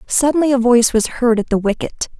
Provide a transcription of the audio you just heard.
Suddenly a voice was heard at the wicket.